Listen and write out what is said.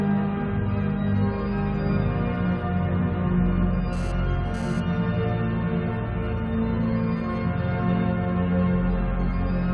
(no speech)